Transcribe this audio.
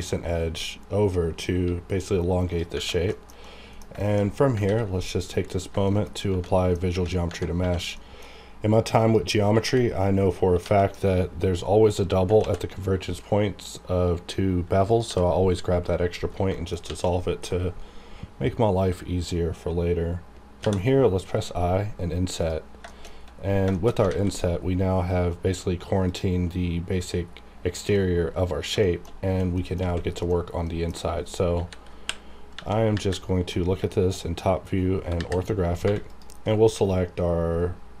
recent edge over to basically elongate the shape. And from here, let's just take this moment to apply visual geometry to mesh. In my time with geometry, I know for a fact that there's always a double at the convergence points of two bevels, so I always grab that extra point and just dissolve it to make my life easier for later. From here, let's press I and inset. And with our inset, we now have basically quarantined the basic exterior of our shape, and we can now get to work on the inside. So I am just going to look at this in top view and orthographic, and we'll select our